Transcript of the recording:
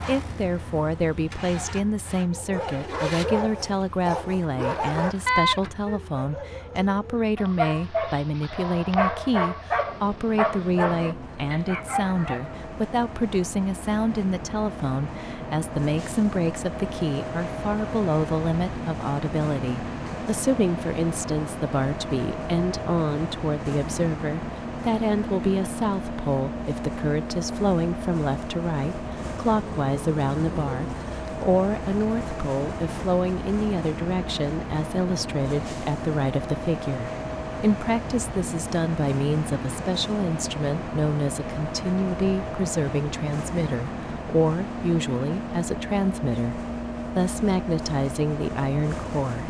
If therefore there be placed in the same circuit a regular telegraph relay and a special telephone, an operator may, by manipulating a key, operate the relay and its sounder without producing a sound in the telephone, as the makes and breaks of the key are far below the limit of audibility. Assuming, for instance, the bar to be end-on toward the observer, that end will be a south pole if the current is flowing from left to right, clockwise around the bar, or a north pole if flowing in the other direction, as illustrated at the right of the figure. In practice, this is done by means of a special instrument known as a continuity-preserving transmitter, or usually as a transmitter, thus magnetizing the iron core.